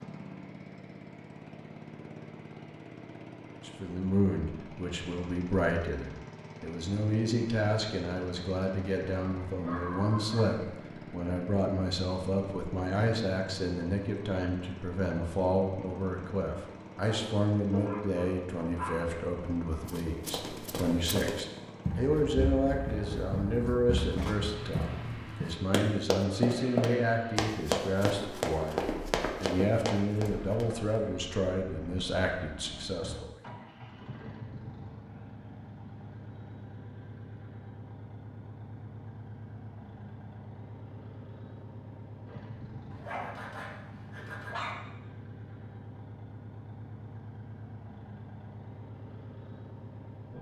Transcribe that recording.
for the moon, which will be brighter. It was no easy task, and I was glad to get down with only one slip when I brought myself up with my ice axe in the nick of time to prevent a fall over a cliff. Ice formed at midday, 25th, opened with leaks. 26th. Taylor's intellect is omnivorous and versatile. His mind is unceasingly active, his grasp wide. In the afternoon, a double threat was tried, and this acted successfully.